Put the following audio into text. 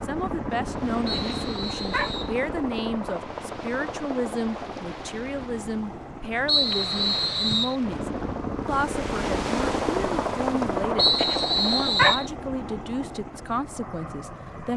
Some of the best-known of these solutions bear the names of spiritualism, materialism, parallelism, and monism. The philosopher has more clearly formulated and more logically deduced its consequences than